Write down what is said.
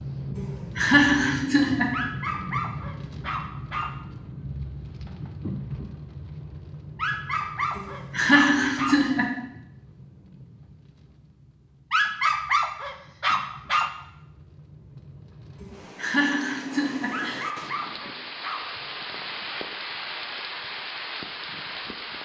(no speech)